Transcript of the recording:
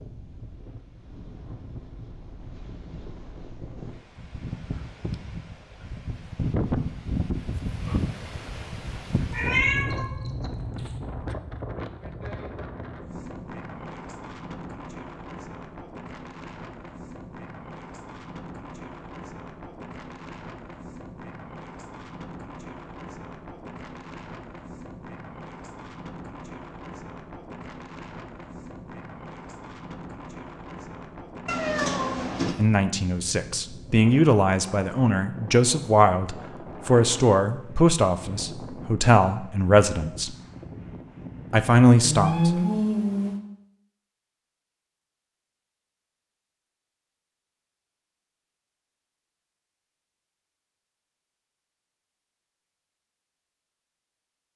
In 1906, being utilized by the owner, Joseph Wilde, for a store, post office, hotel, and residence. I finally stopped.